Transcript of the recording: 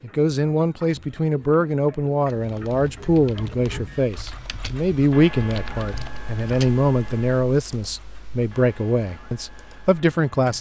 It goes in one place between a berg and open water and a large pool of the glacier face. It may be weak in that part, and at any moment the narrow isthmus may break away. It's of different classes.